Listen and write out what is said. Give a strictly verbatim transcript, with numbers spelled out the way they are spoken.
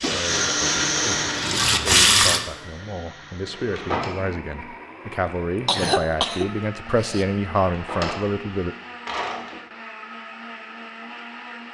So if they start back no more, and the spirits began to rise again. The cavalry, led by Ashby, began to press the enemy hard in front of the little village.